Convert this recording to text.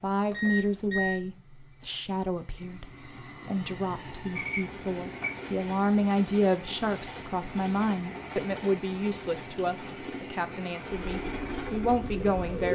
5 meters away, a shadow appeared and dropped to the seafloor. The alarming idea of sharks crossed my mind. "Equipment would be useless to us," the captain answered me. "We won't be going very